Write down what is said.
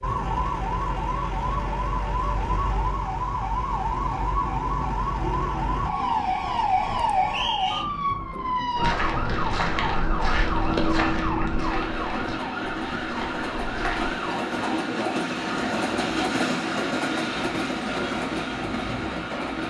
(no speech)